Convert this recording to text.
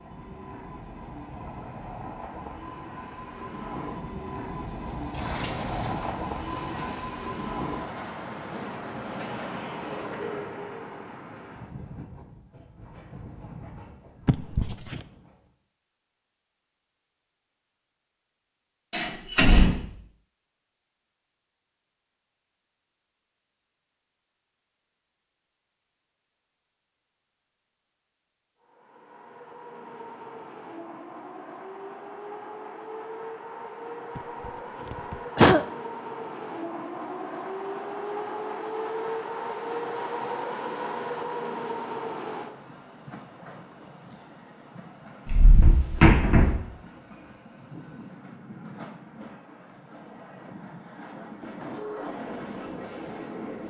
(no speech)